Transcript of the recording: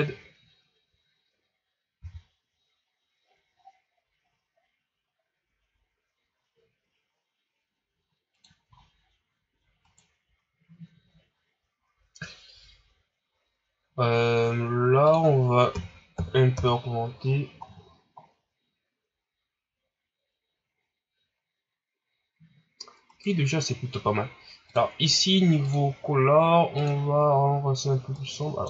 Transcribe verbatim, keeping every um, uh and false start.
Euh, là, on va un peu augmenter. Et déjà, c'est plutôt pas mal. Alors, ici, niveau color, on va renforcer un peu plus sombre. Alors,